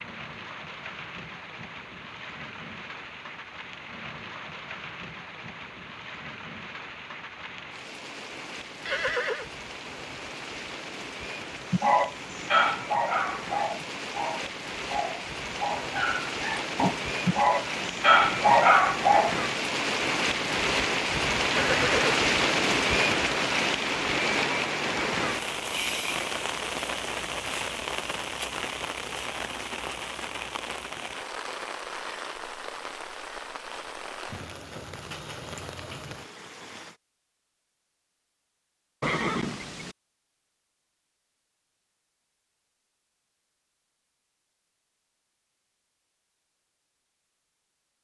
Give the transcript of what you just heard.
(no speech)